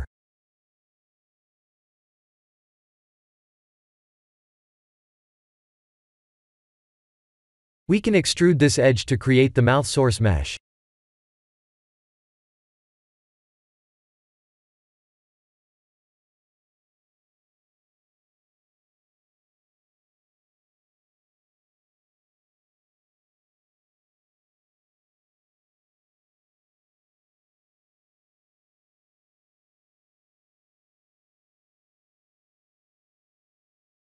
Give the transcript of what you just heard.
We can extrude this edge to create the mouth source mesh.